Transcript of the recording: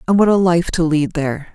and what a life to lead there.